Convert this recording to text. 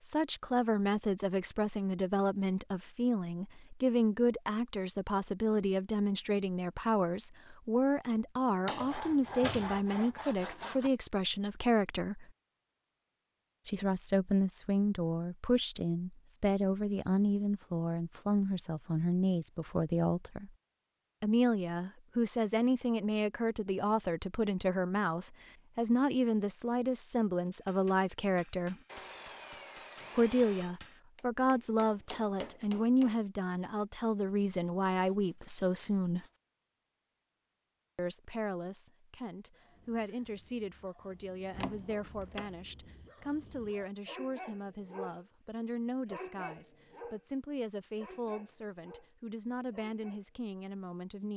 Such clever methods of expressing the development of feeling, giving good actors the possibility of demonstrating their powers, were and are often mistaken by many critics for the expression of character. She thrust open the swing door, pushed in, sped over the uneven floor, and flung herself on her knees before the altar. Amelia, who says anything it may occur to the author to put into her mouth, has not even the slightest semblance of a live character. Cordelia, for God's love tell it, and when you have done, I'll tell the reason why I weep so soon. Perillus, Kent, who had interceded for Cordelia and was therefore banished, comes to Lear and assures him of his love, but under no disguise, but simply as a faithful old servant who does not abandon his king in a moment of need.